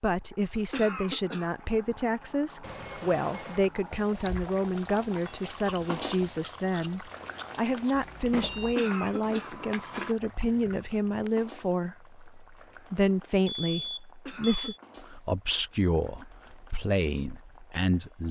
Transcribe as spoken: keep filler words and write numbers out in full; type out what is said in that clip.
But if he said they should not pay the taxes, well, they could count on the Roman governor to settle with Jesus then. I have not finished weighing my life against the good opinion of him I live for. Then faintly, Missus Obscure, plain, and